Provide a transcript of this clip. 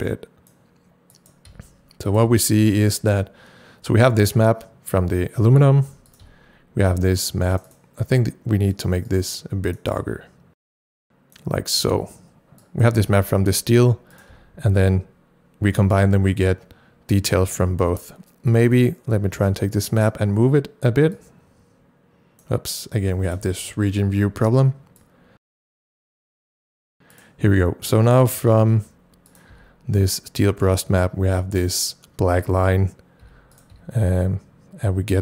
bit. So what we see is that, so we have this map from the aluminum. We have this map. I think we need to make this a bit darker, like so. We have this map from the steel, and then we combine them, we get details from both. Maybe let me try and take this map and move it a bit. Oops, again, we have this region view problem. Here we go. So now from this steel brushed map, we have this black line, and we get